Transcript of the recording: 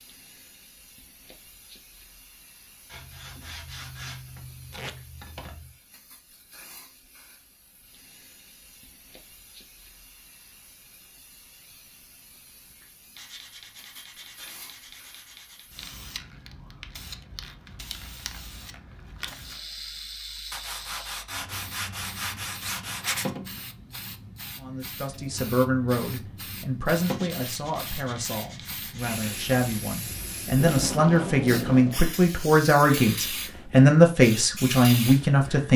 On this dusty suburban road, and presently I saw a parasol, rather a shabby one, and then a slender figure coming quickly towards our gate, and then the face, which I am weak enough to think